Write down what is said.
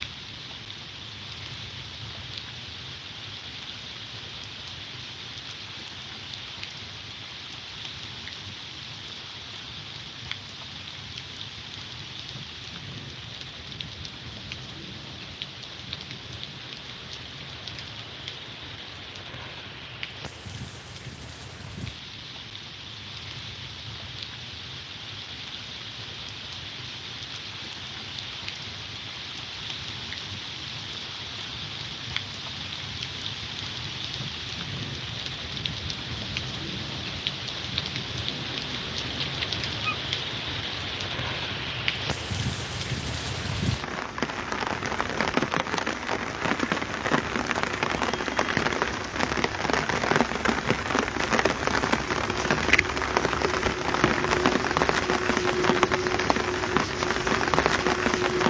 (no speech)